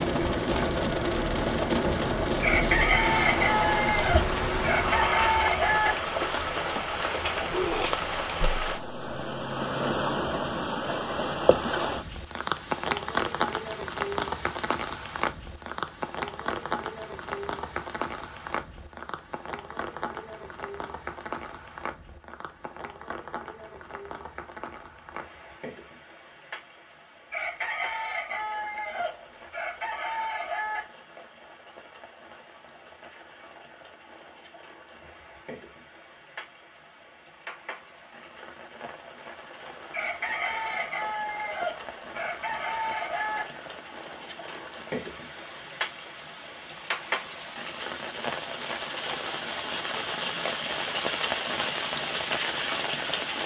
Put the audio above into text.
(no speech)